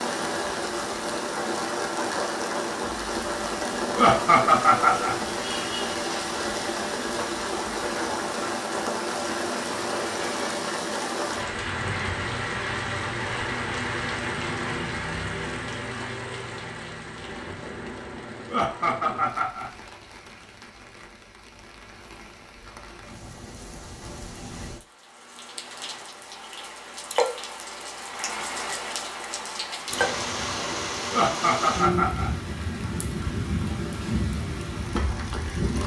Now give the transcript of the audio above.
(no speech)